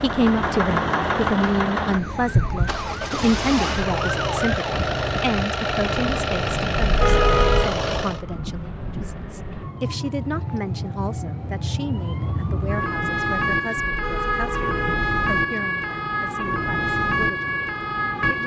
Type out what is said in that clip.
He came up to him with a mean, unpleasant look, intended to represent sympathy, and, approaching his face to hers, said confidentially, if she did not mention also that she made them at the warehouses where her husband was a housekeeper, procuring them at the same price he would have paid, it